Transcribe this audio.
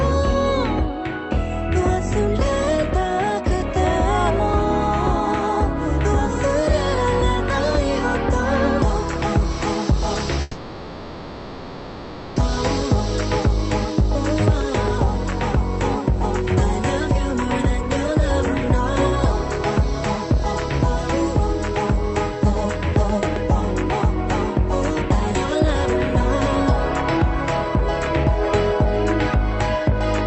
(no speech)